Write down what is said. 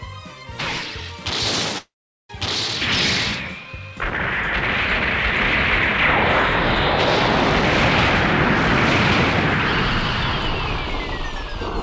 (no speech)